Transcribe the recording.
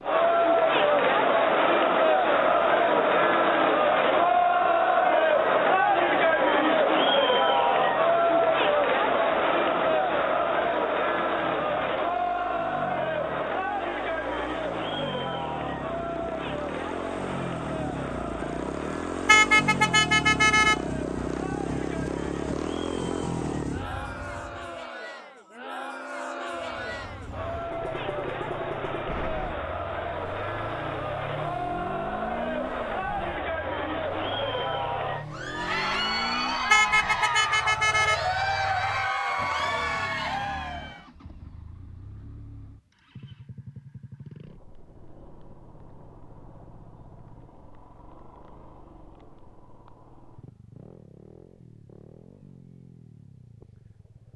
(no speech)